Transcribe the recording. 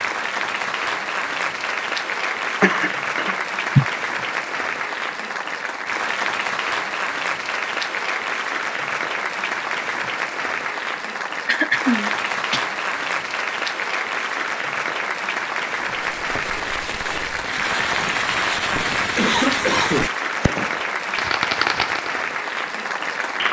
(no speech)